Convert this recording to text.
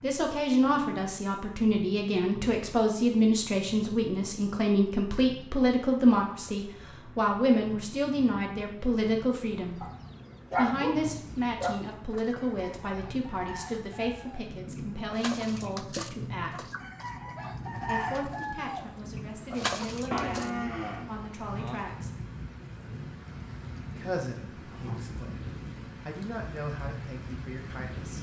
This occasion offered us the opportunity again to expose the administration's weakness in claiming complete political democracy while women were still denied their political freedom. Behind this matching of political wits by the two parties stood the faithful pickets, compelling them both to act. A 4th detachment was arrested in the middle of the avenue on the trolley tracks. "Cousin," he exclaimed, "I do not know how to thank you for your kindness.